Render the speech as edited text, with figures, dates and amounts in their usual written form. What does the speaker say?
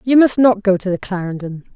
You must not go to the Clarendon.